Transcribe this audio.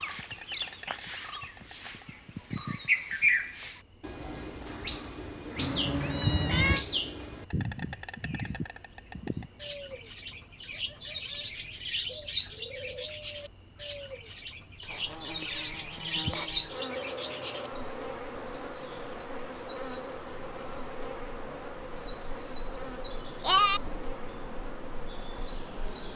(no speech)